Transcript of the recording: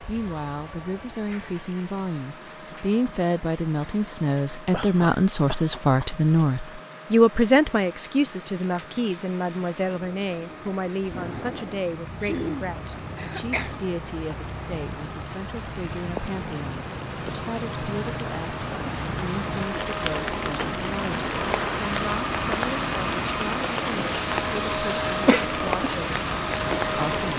Meanwhile, the rivers are increasing in volume, being fed by the melting snows at their mountain sources far to the north. You will present my excuses to the Marquise and Mademoiselle Renée, whom I leave on such a day with great regret. The chief deity of a state was the central figure in a pantheon, which had its political aspect and influenced the growth of anthropology. When Jacques suddenly felt a strong inclination to see the personality of Claude Bernard, also